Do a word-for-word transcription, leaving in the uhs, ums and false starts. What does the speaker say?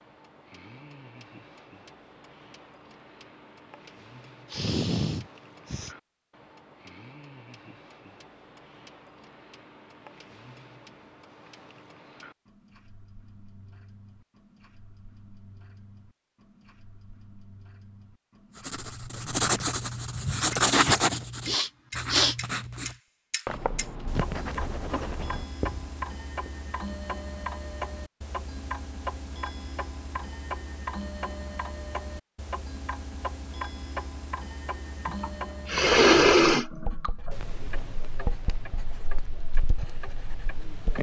(no speech)